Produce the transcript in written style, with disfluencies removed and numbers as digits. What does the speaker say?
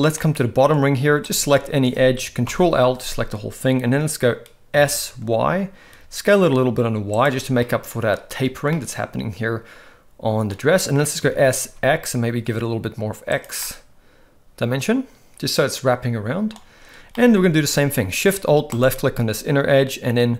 Let's come to the bottom ring here. Just select any edge, Control L to select the whole thing. And then let's go SY. Scale it a little bit on the Y just to make up for that tapering that's happening here on the dress. And let's just go SX and maybe give it a little bit more of X dimension, just so it's wrapping around. And we're going to do the same thing. Shift Alt, left click on this inner edge and then